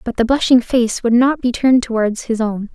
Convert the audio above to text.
but the blushing face would not be turned towards his own.